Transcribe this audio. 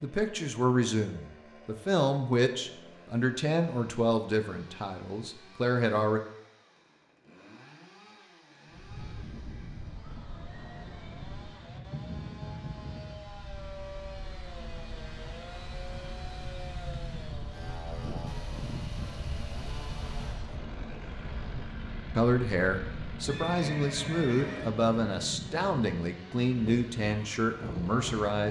The pictures were resumed. The film, which, under 10 or 12 different titles, Claire had already colored hair, surprisingly smooth above an astoundingly clean new tan shirt of mercerized